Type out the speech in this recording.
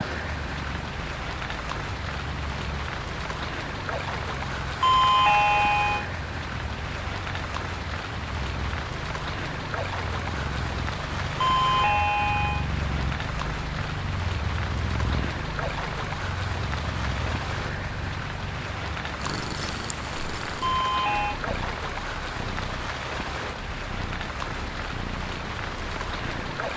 (no speech)